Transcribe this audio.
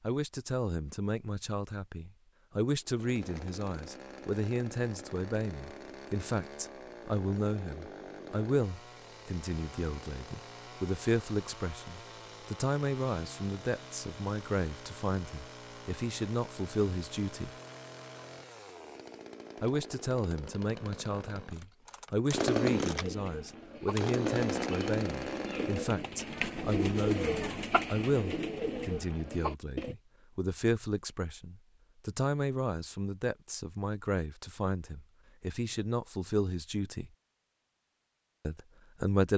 I wish to tell him to make my child happy. I wish to read in his eyes whether he intends to obey me. In fact, I will know him. I will, continued the old lady, with a fearful expression, that I may rise from the depths of my grave to find him, if he should not fulfill his duty. I wish to tell him to make my child happy. I wish to read in his eyes whether he intends to obey me. In fact, I will know him. I will, continued the old lady, with a fearful expression, that I may rise from the depths of my grave to find him, if he should not fulfill his duty. And my